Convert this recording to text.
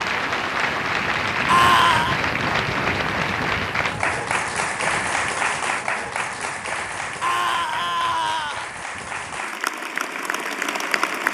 (no speech)